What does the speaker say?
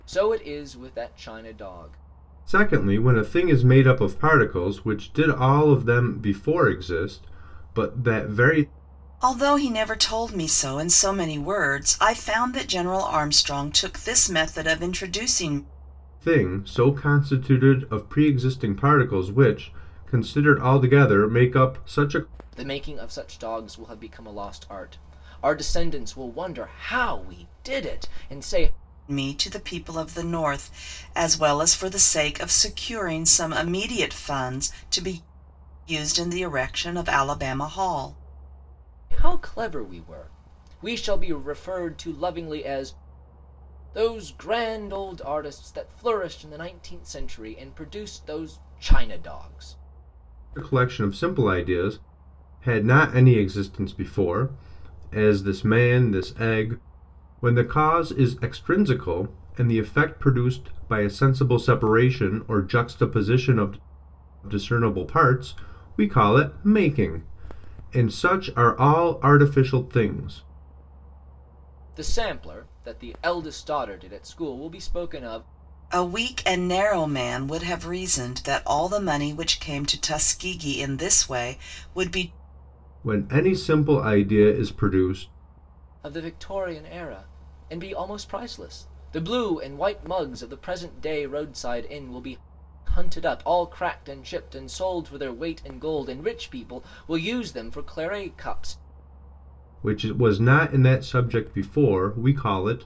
So it is with that china dog. Secondly, when a thing is made up of particles, which did all of them before exist, but that very... Although he never told me so in so many words, I found that General Armstrong took this method of introducing thing so constituted of pre-existing particles which, considered all together, make up such a... The making of such dogs will have become a lost art. Our descendants will wonder how we did it, and say me to the people of the North, as well as for the sake of securing some immediate funds to be used in the erection of Alabama Hall. How clever we were. We shall be referred to lovingly as those grand old artists that flourished in the 19th century and produced those china dogs. A collection of simple ideas had not any existence before, as this man, this egg, when the cause is extrinsical and the effect produced by a sensible separation or juxtaposition of discernible parts, we call it making. And such are all artificial things. The sampler that the eldest daughter did at school will be spoken of. A weak and narrow man would have reasoned that all the money which came to Tuskegee in this way would be when any simple idea is produced of the Victorian era, and be almost priceless. The blue and white mugs of the present-day roadside inn will be hunted up, all cracked and chipped, and sold for their weight in gold, and rich people will use them for claret cups. Which was not in that subject before, we call it